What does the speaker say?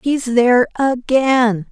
He's there again.